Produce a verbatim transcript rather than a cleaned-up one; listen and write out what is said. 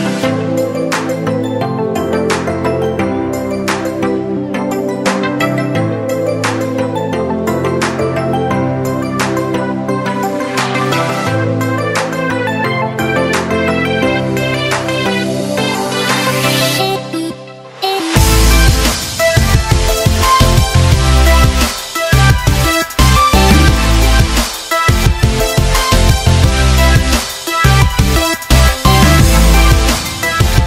(no speech)